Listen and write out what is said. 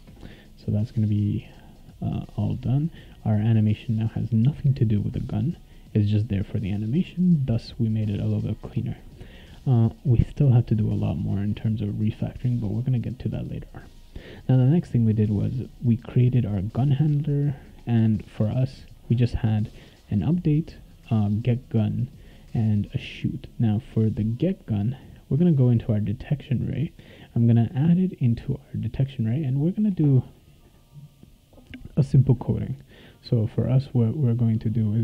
So that's going to be all done. Our animation now has nothing to do with the gun. It's just there for the animation, thus we made it a little bit cleaner. We still have to do a lot more in terms of refactoring, but we're going to get to that later. Now the next thing we did was we created our gun handler, and for us we just had an update, get gun, and a shoot. Now for the get gun, we're going to go into our detection ray. I'm going to add it into our detection ray, and we're going to do a simple coding. So for us, what we're going to do is